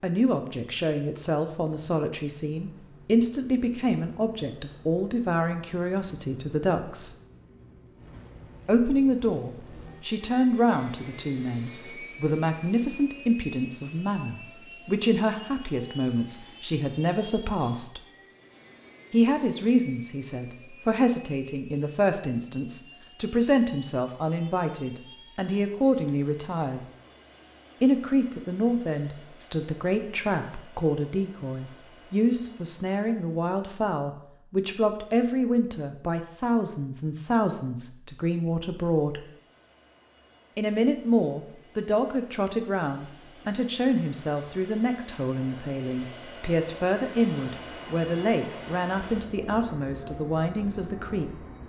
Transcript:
A new object showing itself on the solitary scene instantly became an object of all-devouring curiosity to the ducks. Opening the door, she turned round to the two men with a magnificent impudence of manner which in her happiest moments she had never surpassed. He had his reasons, he said, for hesitating in the first instance to present himself uninvited, and he accordingly retired. In a creek at the north end stood the great trap called a decoy, used for snaring the wild fowl which flocked every winter by thousands and thousands to Greenwater Broad. In a minute more the dog had trotted round and had shown himself through the next hole in the paling, pierced further inward, where the lake ran up into the outermost of the windings of the creek,